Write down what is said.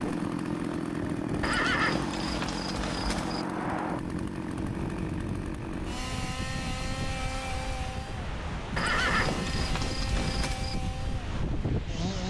(no speech)